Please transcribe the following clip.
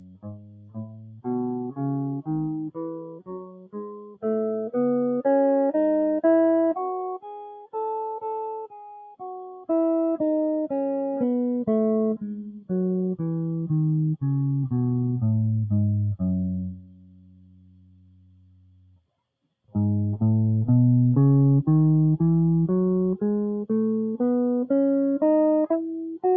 (no speech)